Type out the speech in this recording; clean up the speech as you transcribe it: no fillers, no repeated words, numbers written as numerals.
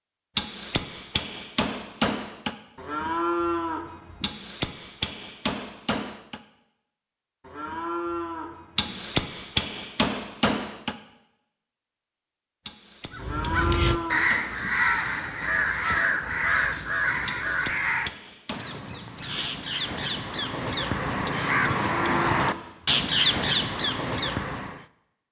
(no speech)